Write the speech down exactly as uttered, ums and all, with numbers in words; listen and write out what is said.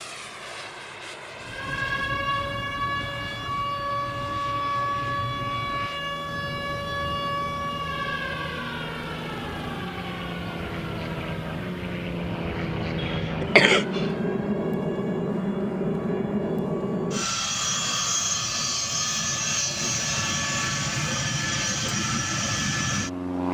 (no speech)